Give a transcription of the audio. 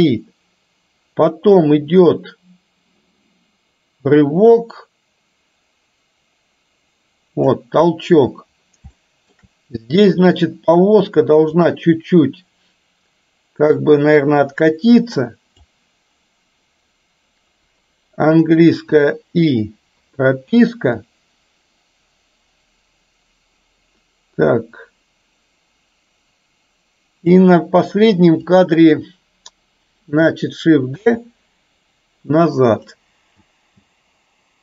Потом идет рывок. Вот, толчок. Здесь, значит, повозка должна чуть-чуть, как бы, наверное, откатиться. Английская И. Прописка. Так. И на последнем кадре, значит, Shift-D назад.